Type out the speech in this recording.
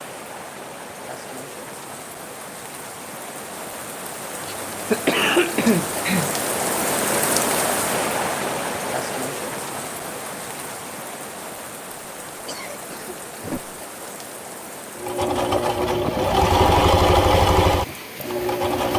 (no speech)